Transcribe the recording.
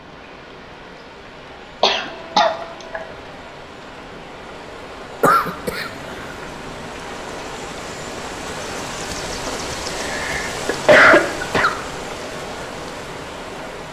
(no speech)